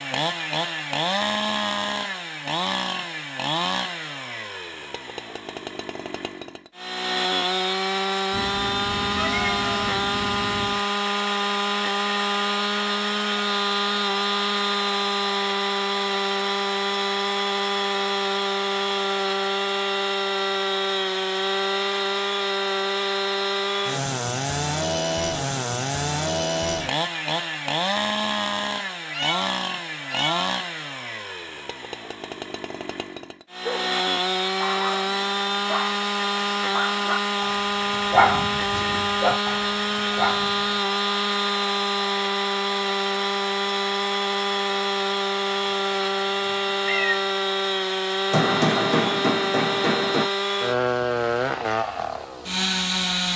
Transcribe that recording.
(no speech)